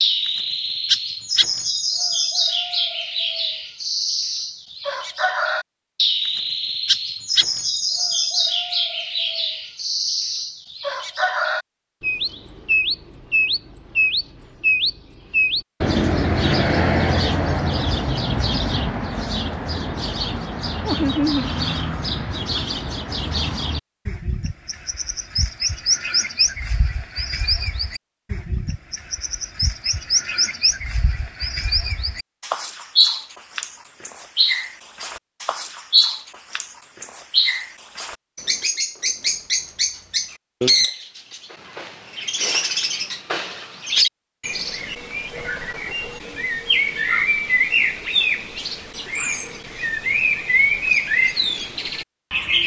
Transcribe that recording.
(no speech)